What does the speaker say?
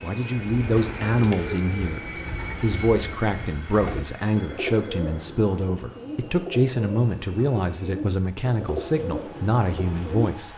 Why did you leave those animals in here?" His voice cracked and broke as anger choked him and spilled over. It took Jason a moment to realize that it was a mechanical signal, not a human voice.